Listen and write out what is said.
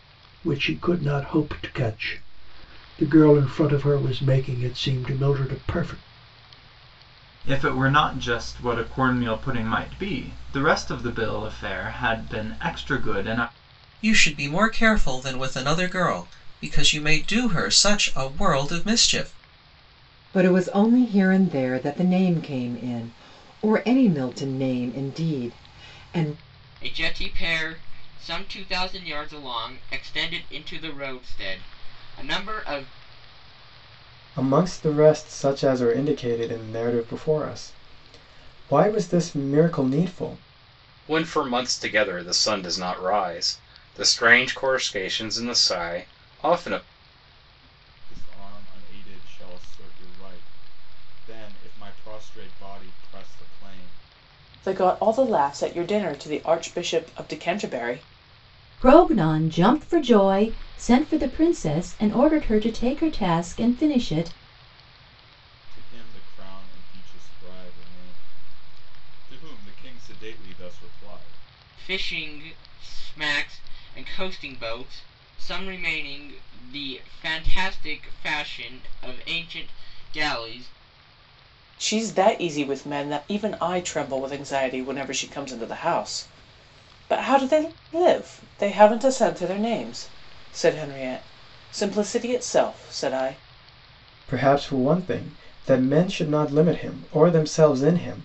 which she could not hope to catch. The girl in front of her was making, it seemed to Mildred, a perfect... If it were not just what a cornmeal pudding might be, the rest of the bill of fare had been extra good, and You should be more careful than with another girl, because you may do her such a world of mischief. But it was only here and there that the name came in, or any Milton name indeed, and a jetty pier, some 2,000 yards long, extended into the roadstead. A number of amongst the rest such as are indicated in the narrative before us. Why was this miracle needful? When for months together the sun does not rise, the strange coruscations in the sky often This arm unaided shall assert your right. Then, if my prostrate body press the plain, that got all the laughs at your dinner to the Archbishop of Canterbury. Grognon jumped for joy, sent for the princess, and ordered her to take her task and finish it. To him the crown and peaches bride remain. To whom the king sedately thus replied: Fishing smacks and coasting boats, some remaining the fantastic fashion of ancient galleys. She's that easy with men that even I tremble with anxiety whenever she comes into the house. But how do they live? They haven't a cent to their names, said Henriette. Simplicity itself, said I. Perhaps for one thing, that men should not limit him, or themselves in him,